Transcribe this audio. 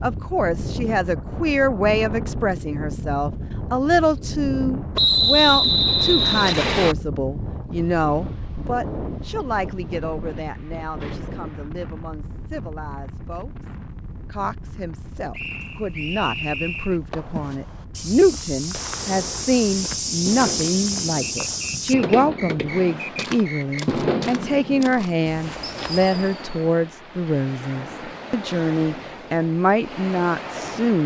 Of course, she has a queer way of expressing herself, a little too kind of forcible, you know. But she'll likely get over that now that she's come to live among civilized folks. Cox himself could not have improved upon it. Newton has seen nothing like it. She welcomed Wiggs eagerly, and taking her hand, led her towards the roses. The journey, and might not soon